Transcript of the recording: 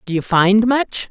Do you find much?